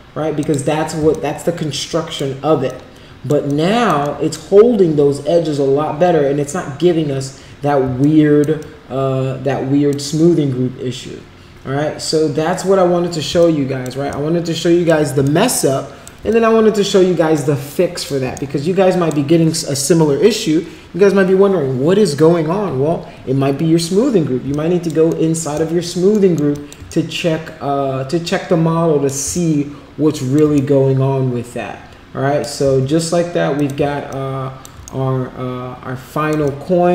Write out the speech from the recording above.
right? Because that's the construction of it. But now it's holding those edges a lot better, and it's not giving us that weird smoothing group issue. All right, so that's what I wanted to show you guys, right? I wanted to show you guys the mess up, and then I wanted to show you guys the fix for that, because you guys might be getting a similar issue. You guys might be wondering, what is going on? Well, it might be your smoothing group. You might need to go inside of your smoothing group to check the model to see what's really going on with that. All right, so just like that, we've got our final coin.